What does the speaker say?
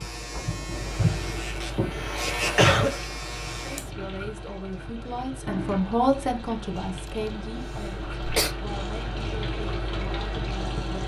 Raised over the footlights, and from halls and contrabands came deep